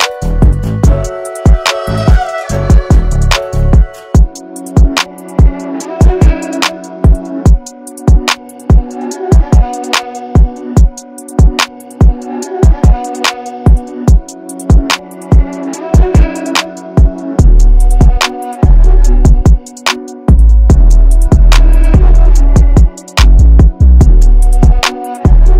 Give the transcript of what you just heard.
(no speech)